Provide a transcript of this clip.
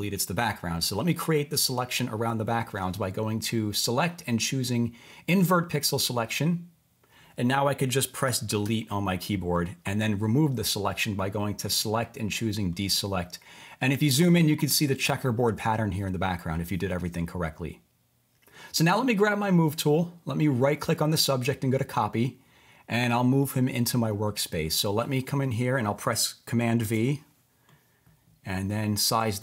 it's the background. So let me create the selection around the background by going to select and choosing invert pixel selection. And now I could just press delete on my keyboard and then remove the selection by going to select and choosing deselect. And if you zoom in, you can see the checkerboard pattern here in the background if you did everything correctly. So now let me grab my move tool. Let me right click on the subject and go to copy, and I'll move him into my workspace. So let me come in here and I'll press Command V and then size